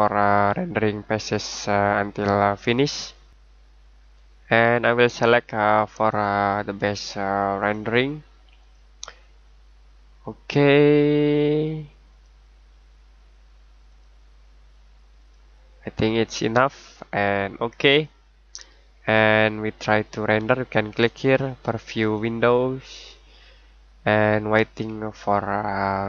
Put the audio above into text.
rendering pages until finish, and I will select for the best rendering. Okay, I think it's enough, and okay, and we try to render. You can click here, preview windows, and waiting for